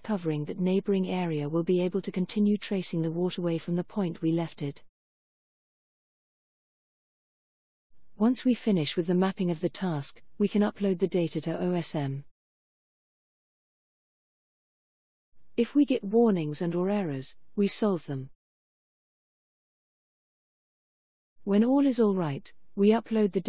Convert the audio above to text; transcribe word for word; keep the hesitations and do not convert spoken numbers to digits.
covering that neighboring area will be able to continue tracing the waterway from the point we left it. Once we finish with the mapping of the task, we can upload the data to O S M. If we get warnings and or errors, we solve them. When all is all right, we upload the